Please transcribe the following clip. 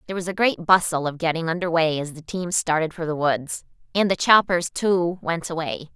There was a great bustle of getting underway as the team started for the woods. And the choppers, too, went away.